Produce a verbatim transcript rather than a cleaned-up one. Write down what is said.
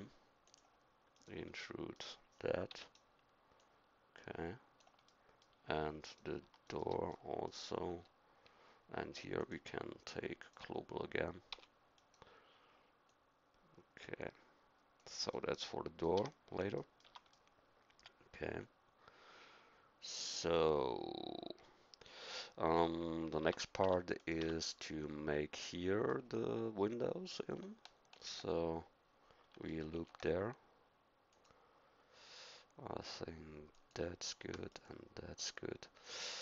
intrude that. Okay. And the door also. And here we can take global again. Okay. So that's for the door later. Okay. So um, the next part is to make here the windows in. So we loop there. I think that's good and that's good.